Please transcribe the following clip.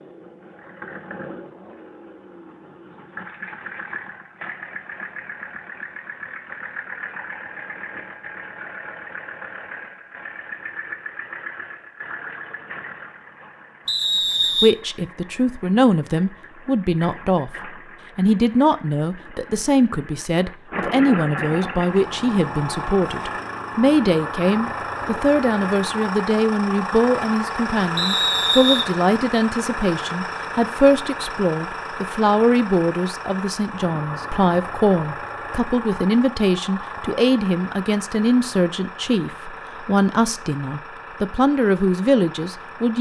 which, if the truth were known of them, would be knocked off, and he did not know that the same could be said of any one of those by which he had been supported. May Day came, the 3rd anniversary of the day when Ribot and his companions, full of delighted anticipation, had first explored the flowery borders of the St. John's ply of corn, coupled with an invitation to aid him against an insurgent chief, one Astina, the plunder of whose villages would